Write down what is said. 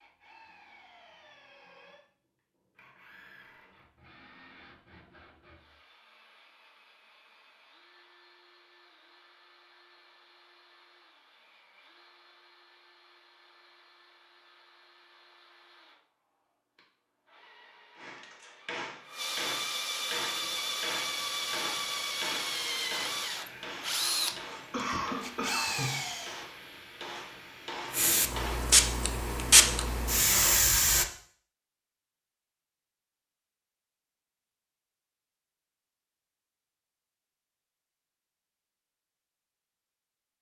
(no speech)